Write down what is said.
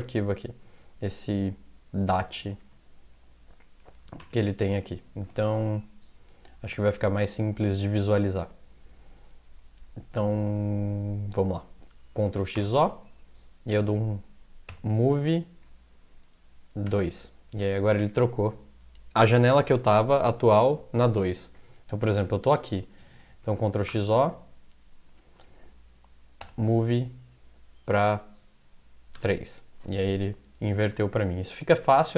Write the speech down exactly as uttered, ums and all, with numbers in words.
arquivo aqui, esse dat que ele tem aqui. Então, acho que vai ficar mais simples de visualizar. Então, vamos lá. control X O e eu dou um move dois. E aí agora ele trocou a janela que eu estava atual na dois. Então, por exemplo, eu estou aqui. Então, control X O, move para três. E aí ele inverteu para mim. Isso fica fácil